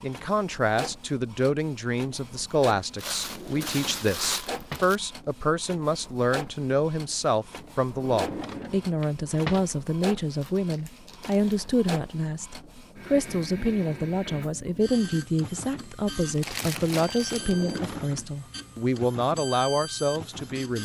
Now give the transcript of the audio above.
In contrast to the doting dreams of the scholastics, we teach this. First, a person must learn to know himself from the law. Ignorant as I was of the natures of women, I understood her at last. Crystal's opinion of the lodger was evidently the exact opposite of the lodger's opinion of Crystal. We will not allow ourselves to be